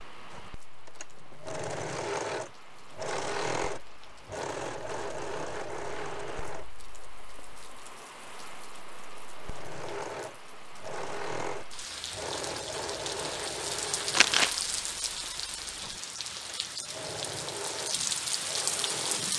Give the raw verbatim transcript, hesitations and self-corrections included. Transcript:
(no speech)